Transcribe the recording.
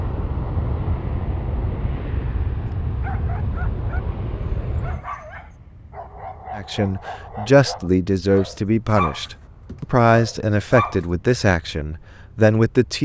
Action justly deserves to be punished, surprised and affected with this action than with the